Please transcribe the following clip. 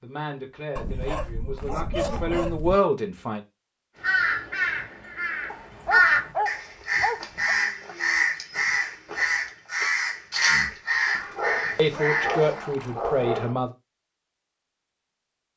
The man declared that Adrian was the luckiest fella in the world in fight. They thought Gertrude had prayed her mother.